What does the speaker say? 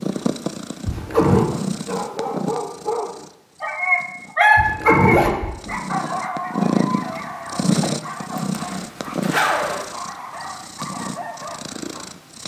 (no speech)